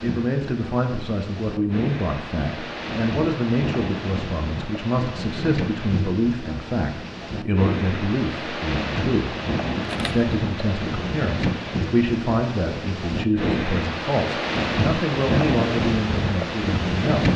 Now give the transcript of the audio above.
It relates to define precisely what we mean by fact, and what is the nature of the correspondence which must subsist between belief and fact, in order to make belief true. Objected to the test of coherence, we should find that if we choose to suppose it false, nothing will any longer be incoherent with anything else.